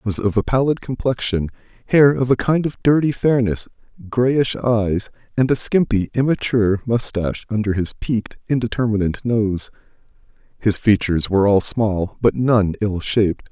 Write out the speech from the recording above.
was of a pallid complexion, hair of a kind of dirty fairness, grayish eyes, and a skimpy, immature mustache under his peaked, indeterminate nose. His features were all small, but none ill-shaped.